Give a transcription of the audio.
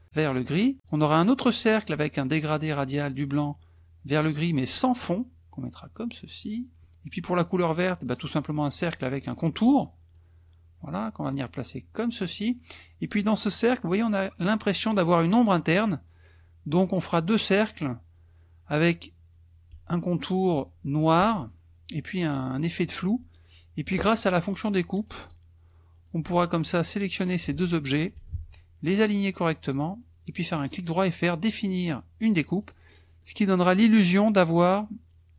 vers le gris. On aura un autre cercle avec un dégradé radial du blanc vers le gris, mais sans fond, qu'on mettra comme ceci. Et puis pour la couleur verte, tout simplement un cercle avec un contour, voilà, qu'on va venir placer comme ceci. Et puis dans ce cercle, vous voyez, on a l'impression d'avoir une ombre interne, donc on fera deux cercles avec un contour noir, et puis un effet de flou. Et puis grâce à la fonction découpe, on pourra comme ça sélectionner ces deux objets, les aligner correctement, et puis faire un clic droit et faire définir une découpe, ce qui donnera l'illusion d'avoir